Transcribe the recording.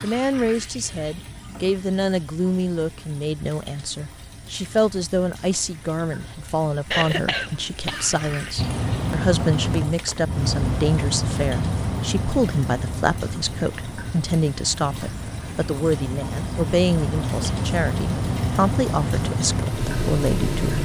The man raised his head, gave the nun a gloomy look, and made no answer. She felt as though an icy garment had fallen upon her, and she kept silence. Her husband should be mixed up in some dangerous affair. She pulled him by the flap of his coat, intending to stop it, but the worthy man, obeying the impulse of charity, promptly offered to escort the poor lady to her